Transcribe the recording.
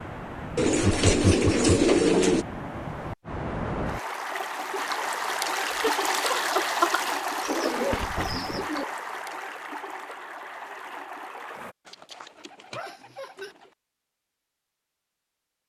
(no speech)